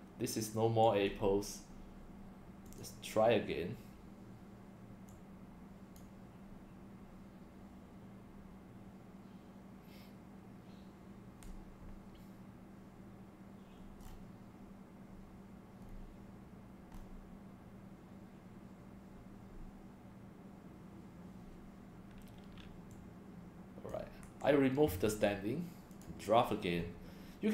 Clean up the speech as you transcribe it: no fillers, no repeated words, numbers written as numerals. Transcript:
This is no more a pose. Let's try again. I remove the standing, draft again.